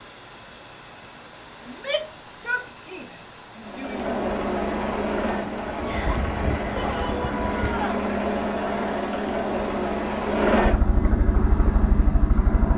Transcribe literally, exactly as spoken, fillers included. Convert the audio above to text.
Mister Peanut, do you...